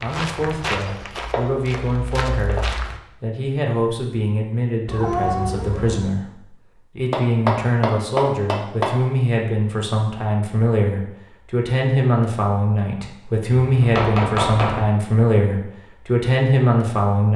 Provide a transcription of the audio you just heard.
On the fourth day, Ludovico informed her that he had hopes of being admitted to the presence of the prisoner. It being the turn of a soldier, with whom he had been for some time familiar, to attend him on the following night,